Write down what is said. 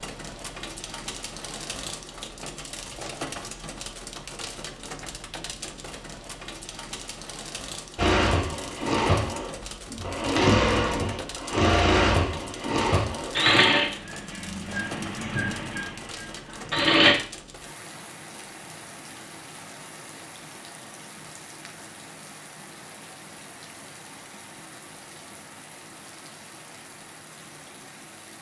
(no speech)